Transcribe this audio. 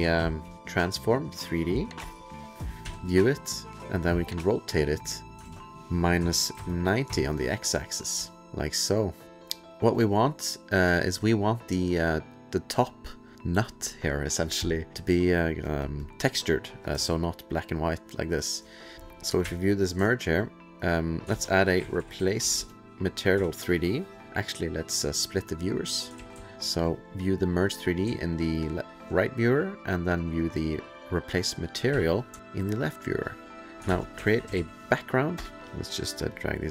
transform 3D, view it, and then we can rotate it -90 on the x-axis, like so. What we want is we want the top nut here essentially to be textured, so not black and white like this. So if you view this merge here, let's add a replace material 3D. Actually, let's split the viewers. So view the merge 3D in the right viewer, and then view the replace material in the left viewer. Now create a background. Let's just drag these